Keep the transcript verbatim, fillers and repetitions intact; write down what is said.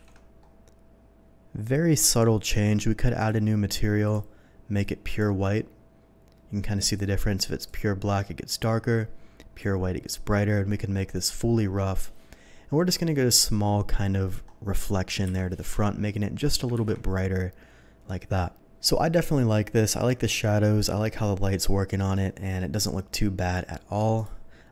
Very subtle change. We could add a new material, make it pure white. You can kind of see the difference. If it's pure black, it gets darker. Pure white, it gets brighter. And we can make this fully rough. And we're just going to get a small kind of reflection there to the front, making it just a little bit brighter like that. So I definitely like this. I like the shadows. I like how the light's working on it, and it doesn't look too bad at all.